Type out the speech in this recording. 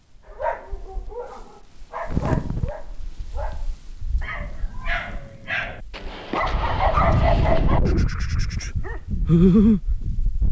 (no speech)